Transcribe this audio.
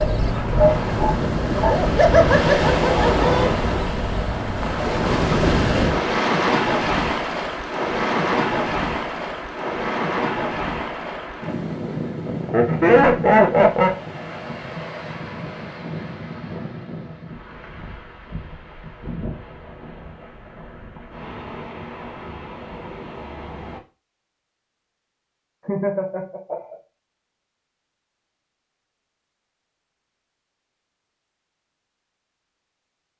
(no speech)